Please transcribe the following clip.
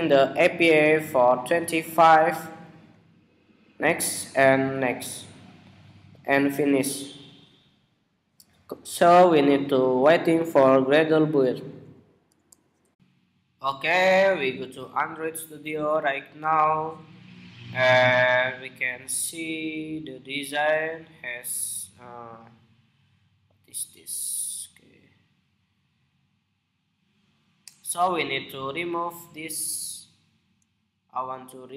the APA for 25. Next and finish. So we need to waiting for Gradle boot. Okay, we go to Android Studio right now, and we can see the design has what is this? Okay, so we need to remove this. I want to